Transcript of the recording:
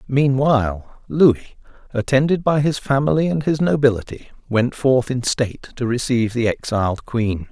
Meanwhile, Louis, attended by his family and his nobility, went forth in state to receive the exiled queen.